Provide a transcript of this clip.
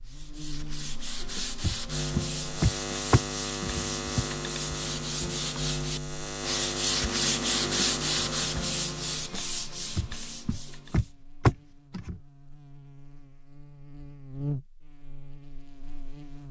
(no speech)